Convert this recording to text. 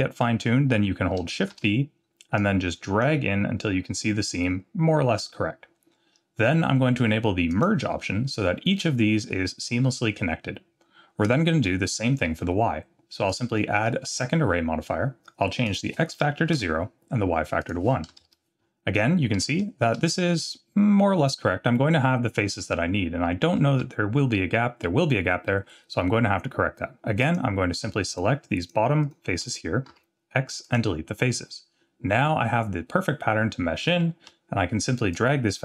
get fine-tuned, then you can hold Shift-B and then just drag in until you can see the seam more or less correct. Then I'm going to enable the merge option so that each of these is seamlessly connected. We're then going to do the same thing for the Y. So I'll simply add a second array modifier. I'll change the X factor to 0 and the Y factor to 1. Again, you can see that this is more or less correct. I'm going to have the faces that I need, and I don't know that there will be a gap. There will be a gap there, so I'm going to have to correct that. Again, I'm going to simply select these bottom faces here, X, and delete the faces. Now I have the perfect pattern to mesh in, and I can simply drag this